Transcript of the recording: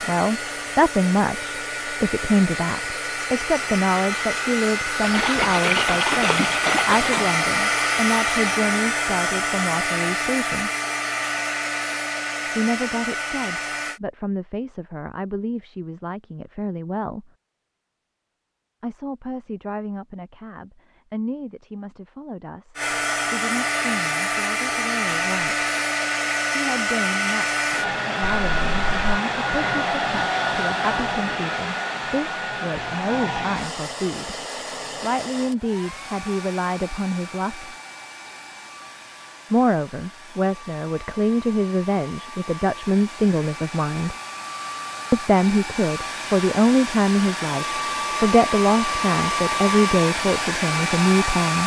Well, nothing much, if it came to that, except the knowledge that she lived some 2 hours by train out of London, and that her journey started from Waterloo Station. She never got it said, but from the face of her I believe she was liking it fairly well. I saw Percy driving up in a cab, and knew that he must have followed us. He did not see me, so I got away all right. He had gained much, but now remained for him to push his success to a happy conclusion. This was no time for food. Rightly indeed had he relied upon his luck. Moreover, Wessner would cling to his revenge with the Dutchman's singleness of mind. With them he could, for the only time in his life, forget the lost hand that every day tortured him with a new pang.